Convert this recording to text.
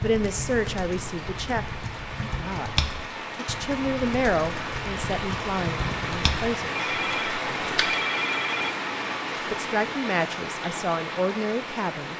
but in this search I received a check, I thought, which turned me to the marrow and set me flying in many places. But striking matches, I saw an ordinary cabin